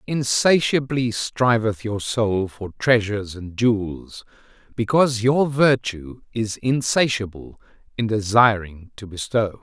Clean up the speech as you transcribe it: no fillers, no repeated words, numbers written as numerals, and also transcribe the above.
Insatiably striveth your soul for treasures and jewels, because your virtue is insatiable in desiring to bestow.